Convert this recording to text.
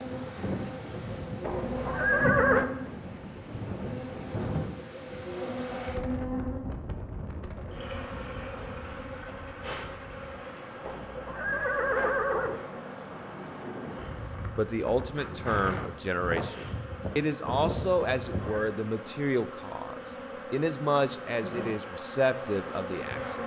but the ultimate term of generation. It is also, as it were, the material cause, inasmuch as it is receptive of the accident.